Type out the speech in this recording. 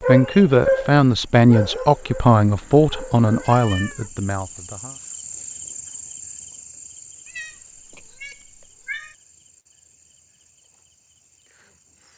Vancouver found the Spaniards occupying a fort on an island at the mouth of the harbour.